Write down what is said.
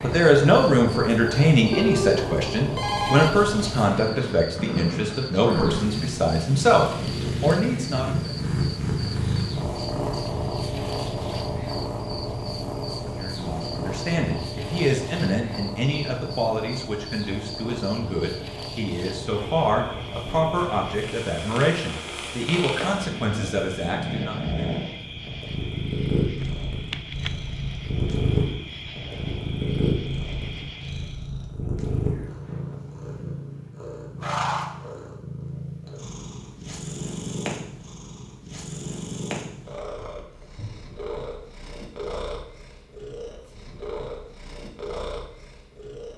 But there is no room for entertaining any such question when a person's conduct affects the interest of no persons besides himself, or needs not affect. Understanding. If he is eminent in any of the qualities which conduce to his own good, he is, so far, a proper object of admiration. The evil consequences of his acts do not matter.